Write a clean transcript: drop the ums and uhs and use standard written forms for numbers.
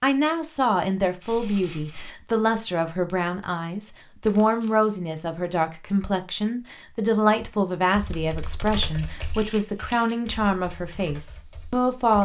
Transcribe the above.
I now saw in their full beauty the luster of her brown eyes, the warm rosiness of her dark complexion, the delightful vivacity of expression which was the crowning charm of her face.